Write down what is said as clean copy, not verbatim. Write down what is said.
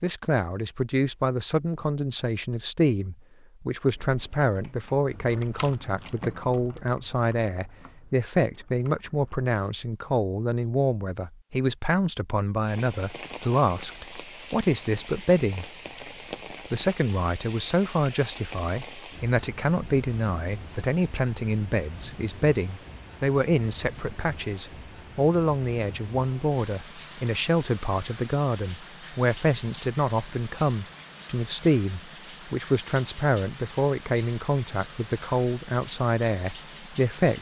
This cloud is produced by the sudden condensation of steam, which was transparent before it came in contact with the cold outside air, the effect being much more pronounced in cold than in warm weather. He was pounced upon by another, who asked, "What is this but bedding?" The second writer was so far justified in that it cannot be denied that any planting in beds is bedding. They were in separate patches, all along the edge of one border, in a sheltered part of the garden, where pheasants did not often come, of steam, which was transparent before it came in contact with the cold outside air, the effect